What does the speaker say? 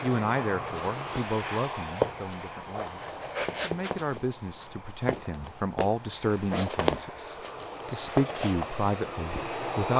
You and I, therefore, who both love him, though in different ways, should make it our business to protect him from all disturbing influences, to speak to you privately, without